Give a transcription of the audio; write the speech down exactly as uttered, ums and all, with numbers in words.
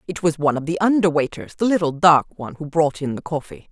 It was one of the underwaiters, the little dark one who brought in the coffee.